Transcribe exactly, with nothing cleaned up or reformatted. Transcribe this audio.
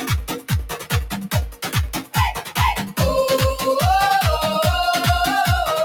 (no speech)